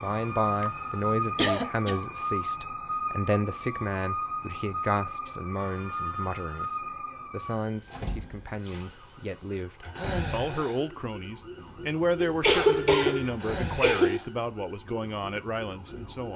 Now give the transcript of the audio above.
By and by, the noise of these hammers ceased, and then the sick man would hear gasps and moans and mutterings, the signs that his companions yet lived. All her old cronies, and where there were certain to be any number of inquiries about what was going on at Rylands, and so on.